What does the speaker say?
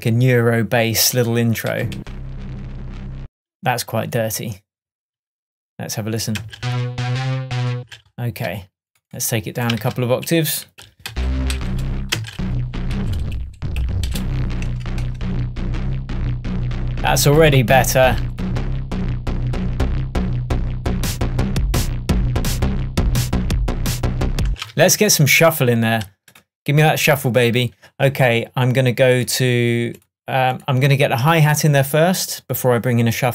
a neuro bass little intro. That's quite dirty. Let's have a listen. Okay, let's take it down a couple of octaves. That's already better. Let's get some shuffle in there. Give me that shuffle, baby. Okay, I'm going to go to, I'm going to get a hi-hat in there first before I bring in a shuffle.